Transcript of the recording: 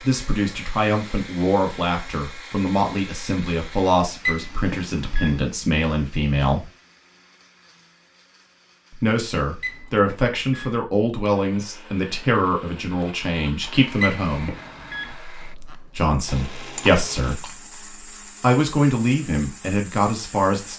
This produced a triumphant roar of laughter from the motley assembly of philosophers, printers, and dependents, male and female. No, sir. Their affection for their old dwellings and the terror of a general change keep them at home. Johnson. Yes, sir. I was going to leave him and had got as far as the